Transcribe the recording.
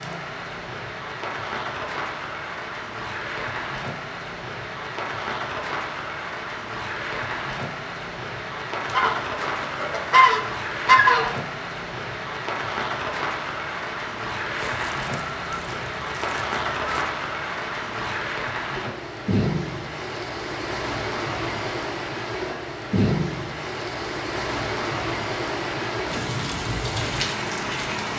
(no speech)